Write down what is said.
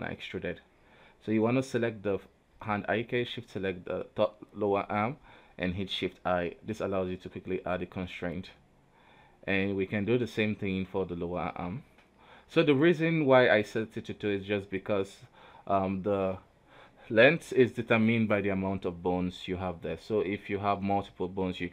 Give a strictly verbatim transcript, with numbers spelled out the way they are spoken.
extruded. So you want to select the hand icon, shift select the top lower arm and hit shift I. This allows you to quickly add a constraint, and we can do the same thing for the lower arm. So the reason why I set it to two is just because um, the length is determined by the amount of bones you have there. So if you have multiple bones, you